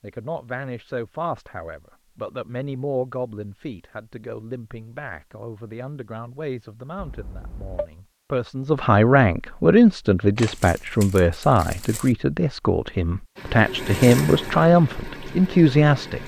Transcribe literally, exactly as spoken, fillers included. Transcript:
They could not vanish so fast, however, but that many more goblin feet had to go limping back over the underground ways of the mountain that morning. Persons of high rank were instantly dispatched from Versailles to greet and escort him. Attached to him was triumphant, enthusiastic,